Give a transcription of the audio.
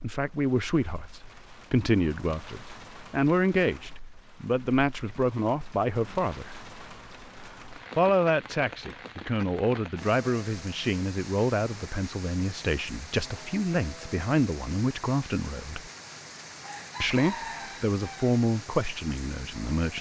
In fact, we were sweethearts," continued Gloucester, "and were engaged, but the match was broken off by her father." "Follow that taxi," the colonel ordered the driver of his machine as it rolled out of the Pennsylvania station, just a few lengths behind the one in which Grafton rode. Ashley, there was a formal questioning note in the merchant